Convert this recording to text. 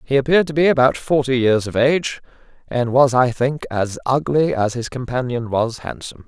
He appeared to be about 40 years of age, and was, I think, as ugly as his companion was handsome.